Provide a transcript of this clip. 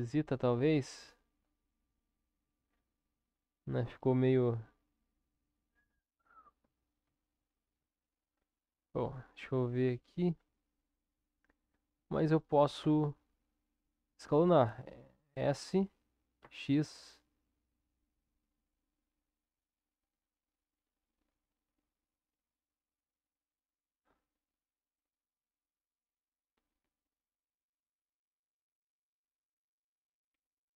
Visita, talvez. Né? Ficou meio... Bom, deixa eu ver aqui. Mas eu posso escalonar. S, X.